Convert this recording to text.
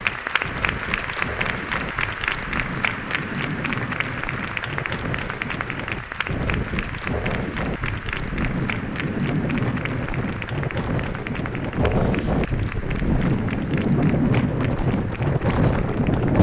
(no speech)